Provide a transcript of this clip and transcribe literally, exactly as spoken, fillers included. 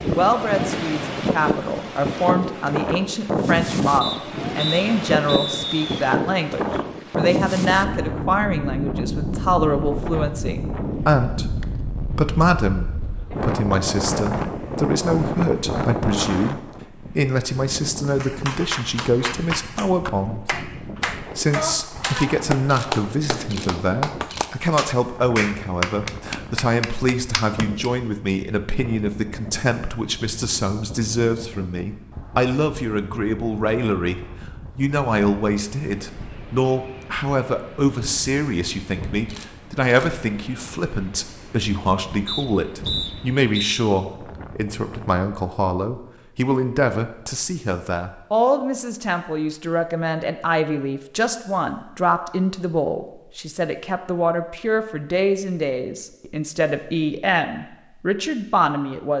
Well-bred Swedes of the capital are formed on the ancient French model, and they in general speak that language, for they have a knack at acquiring languages with tolerable fluency. And, but madam, put in my sister, there is no hurt, I presume, in letting my sister know the condition she goes to Miss Howe upon, since, if he gets a knack of visiting her there, I cannot help owning, however, that I am pleased to have you join with me in opinion of the contempt which Mister Solmes deserves from me. I love your agreeable raillery, you know I always did, nor, however over-serious you think me, did I ever think you flippant, as you harshly call it. You may be sure, interrupted my uncle Harlowe, he will endeavour to see her there. Old Missus Temple used to recommend an ivy leaf, just one, dropped into the bowl. She said it kept the water pure for days and days, instead of E M Richard Bonamy it was